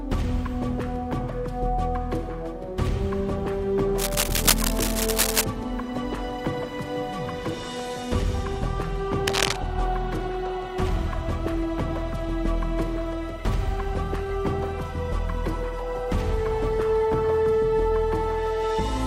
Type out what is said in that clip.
(no speech)